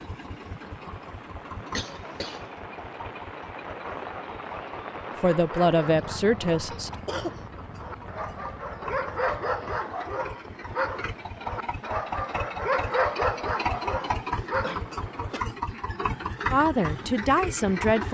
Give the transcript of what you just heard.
For the blood of Apsyrtus, Father, to die some dreadful